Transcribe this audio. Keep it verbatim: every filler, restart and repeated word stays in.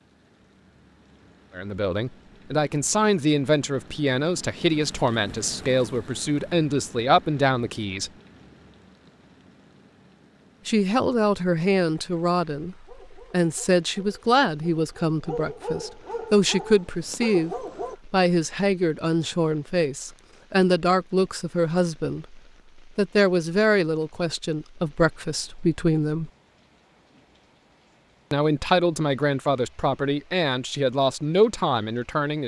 in the building, and I consigned the inventor of pianos to hideous torment as scales were pursued endlessly up and down the keys. She held out her hand to Rawdon, and said she was glad he was come to breakfast, though she could perceive, by his haggard, unshorn face, and the dark looks of her husband, that there was very little question of breakfast between them. Now entitled to my grandfather's property, and she had lost no time in returning